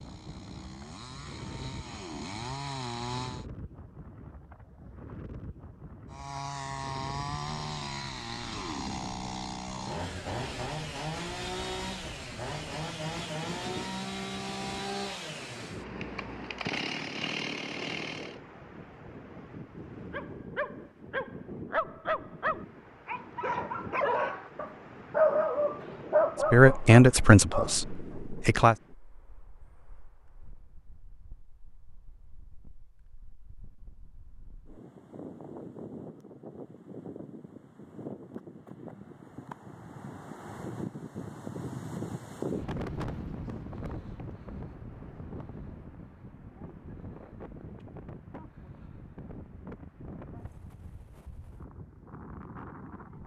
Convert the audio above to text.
Spirit and its Principles, a class.